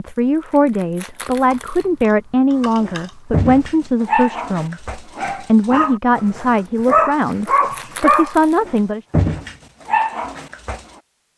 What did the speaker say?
3 or 4 days, the lad couldn't bear it any longer, but went into the first room. And when he got inside, he looked round, but he saw nothing but a